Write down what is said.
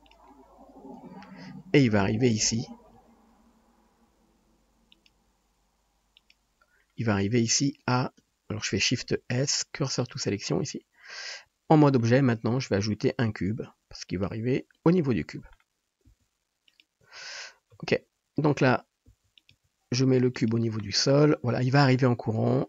Et il va arriver ici. Il va arriver ici à... Alors je fais Shift S, curseur to sélection ici. En mode objet, maintenant, je vais ajouter un cube. Parce qu'il va arriver au niveau du cube. Ok, donc là, je mets le cube au niveau du sol. Voilà, il va arriver en courant.